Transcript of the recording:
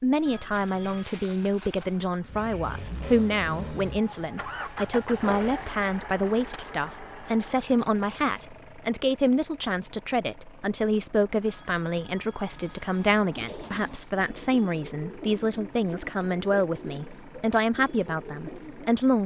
Many a time I longed to be no bigger than John Fry was, whom now, when insolent, I took with my left hand by the waist stuff and set him on my hat, and gave him little chance to tread it until he spoke of his family and requested to come down again. Perhaps for that same reason, these little things come and dwell with me, and I am happy about them, and long